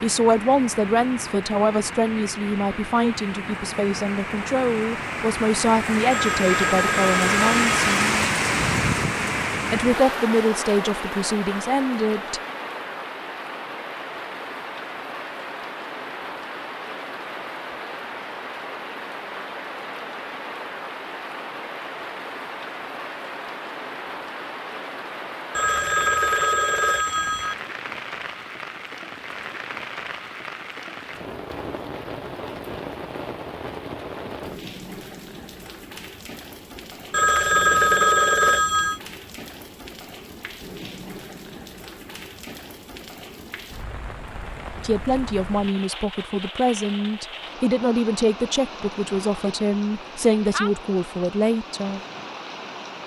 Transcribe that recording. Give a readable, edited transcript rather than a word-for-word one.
He saw at once that Ransford, however strenuously he might be fighting to keep his face under control, was most certainly agitated by the coroner's announcement. And with that the middle stage of the proceedings ended. He had plenty of money in his pocket for the present. He did not even take the checkbook which was offered him, saying that he would call for it later.